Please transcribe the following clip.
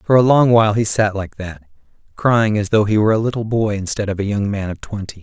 For a long while he sat like that, crying as though he were a little boy instead of a young man of 20.